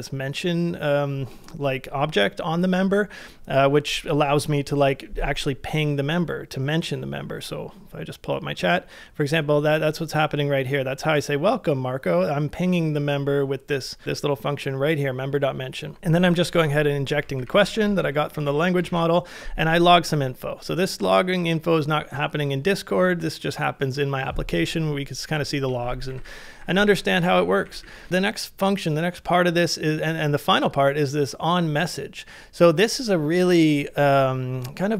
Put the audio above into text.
mention like object on the member, which allows me to like actually ping the member, to mention the member. So if I just pull up my chat, for example, that's what's happening right here. That's how I say, welcome, Marco. I'm pinging the member with this little function right here, member.mention. And then I'm just going ahead and injecting the question that I got from the language model, and I log some info. So this logging info is not happening in Discord. This just happens in my application where we can kind of see the logs and understand how it works. The next function, the next part of this is, and the final part is this on message. So this is a really kind of